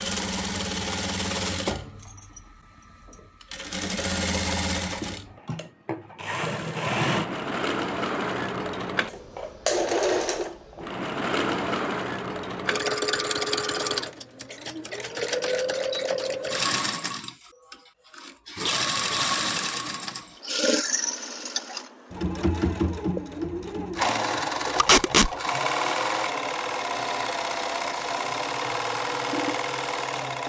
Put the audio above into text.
(no speech)